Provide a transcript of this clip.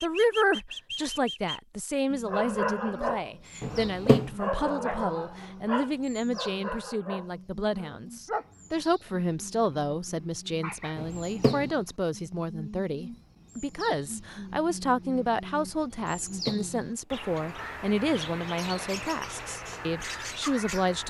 the river! Just like that, the same as Eliza did in the play. Then I leaped from puddle to puddle, and Living and Emma Jane pursued me like the bloodhounds. There's hope for him still, though, said Miss Jane smilingly, for I don't suppose he's more than 30. Because I was talking about household tasks in the sentence before, and it is one of my household tasks. She was obliged